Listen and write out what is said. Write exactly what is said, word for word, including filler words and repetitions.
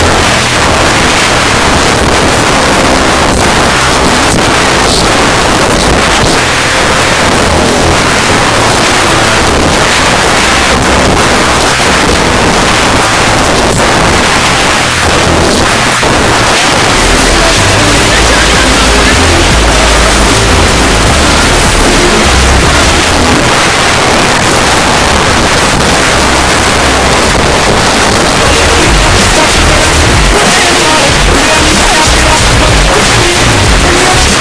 (no speech)